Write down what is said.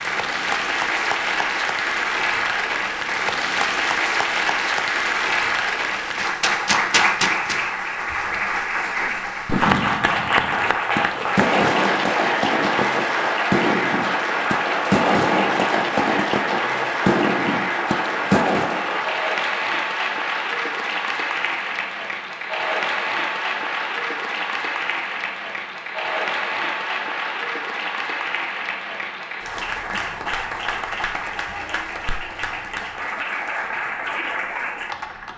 (no speech)